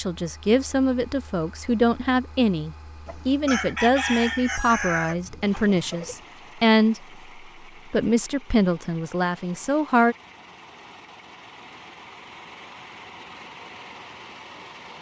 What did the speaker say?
shall just give some of it to folks who don't have any, even if it does make me pauperized and pernicious, and—" But Mr. Pendleton was laughing so hard